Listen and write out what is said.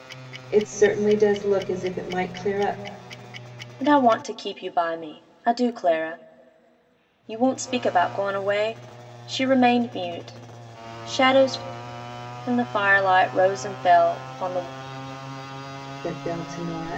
It certainly does look as if it might clear up. And I want to keep you by me. I do, Clara. You won't speak about going away?" She remained mute. Shadows from the firelight rose and fell on the... But fell to Nora